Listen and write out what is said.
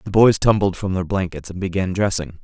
The boys tumbled from their blankets and began dressing.